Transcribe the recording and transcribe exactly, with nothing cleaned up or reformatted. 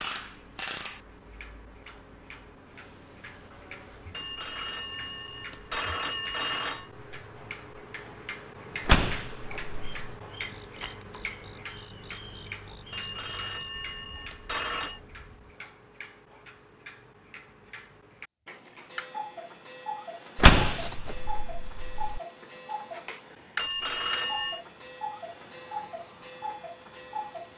(no speech)